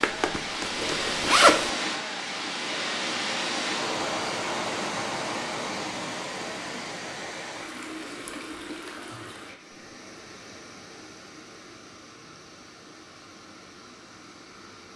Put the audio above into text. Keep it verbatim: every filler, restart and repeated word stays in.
(no speech)